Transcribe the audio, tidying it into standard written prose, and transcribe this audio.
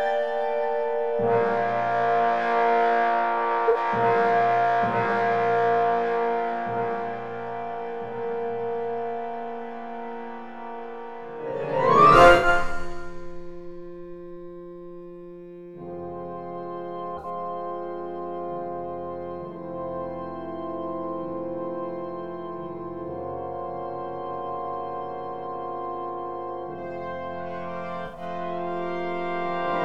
(no speech)